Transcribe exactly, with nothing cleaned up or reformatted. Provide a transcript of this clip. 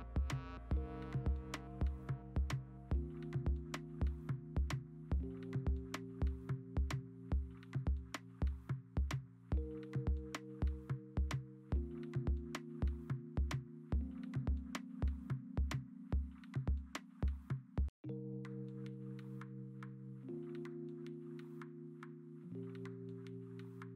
(no speech)